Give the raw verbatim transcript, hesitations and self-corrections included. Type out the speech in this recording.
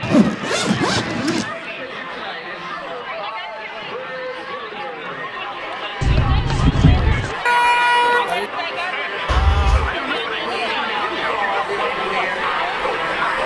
(no speech)